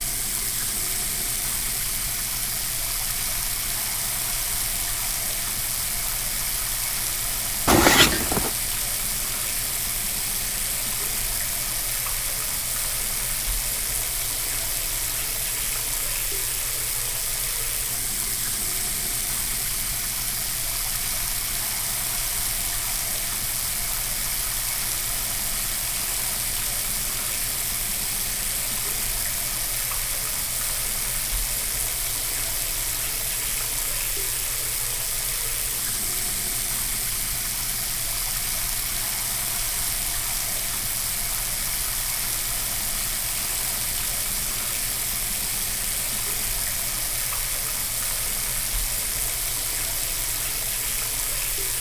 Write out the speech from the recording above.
(no speech)